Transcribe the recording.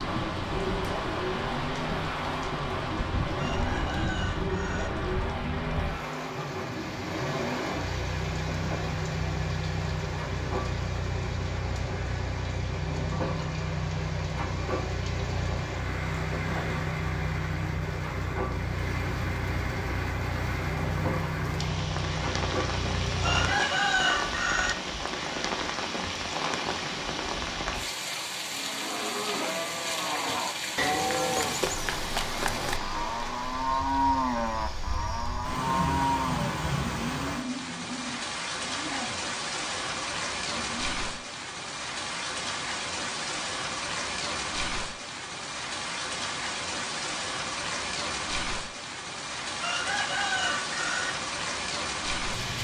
(no speech)